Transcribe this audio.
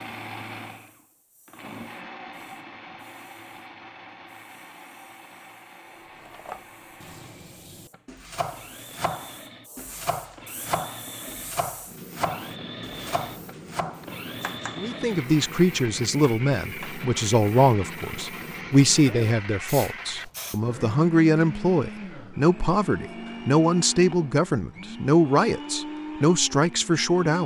We think of these creatures as little men, which is all wrong, of course. We see they have their faults. Of the hungry unemployed, no poverty, no unstable government, no riots, no strikes for short hours.